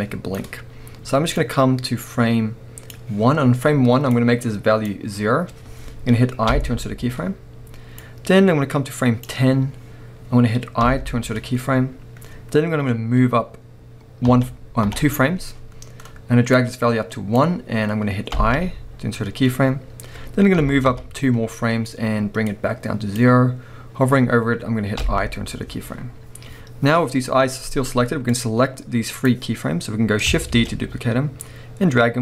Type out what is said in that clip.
make it blink. So I'm just going to come to frame 1. On frame 1, I'm going to make this value 0. I'm going to hit I to insert a keyframe. Then I'm going to come to frame 10. I'm going to hit I to insert a keyframe. Then I'm going to move up 2 frames. I'm going to drag this value up to 1, and I'm going to hit I to insert a keyframe. Then I'm going to move up 2 more frames and bring it back down to 0. Hovering over it, I'm going to hit I to insert a keyframe. Now with these eyes still selected, we can select these 3 keyframes. So we can go Shift D to duplicate them and drag them